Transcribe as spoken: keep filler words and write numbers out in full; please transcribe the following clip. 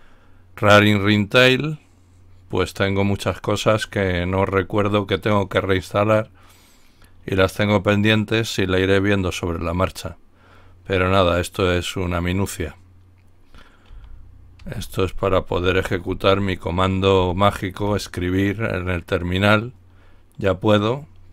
Raring Ringtail, pues tengo muchas cosas que no recuerdo que tengo que reinstalar y las tengo pendientes y la iré viendo sobre la marcha. Pero nada, esto es una minucia. Esto es para poder ejecutar mi comando mágico, escribir en el terminal. Ya puedo,